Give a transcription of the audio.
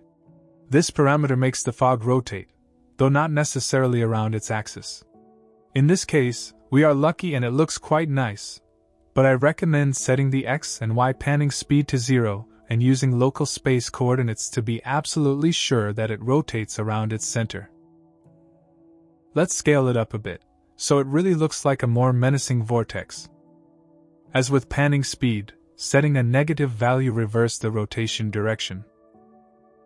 This parameter makes the fog rotate, though not necessarily around its axis. In this case, we are lucky and it looks quite nice, but I recommend setting the X and Y panning speed to 0 and using local space coordinates to be absolutely sure that it rotates around its center. Let's scale it up a bit, so it really looks like a more menacing vortex. As with panning speed, setting a negative value reverses the rotation direction.